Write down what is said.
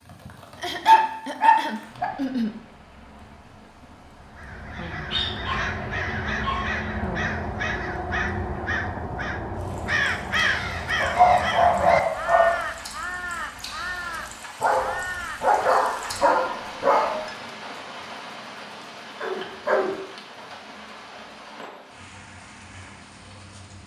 (no speech)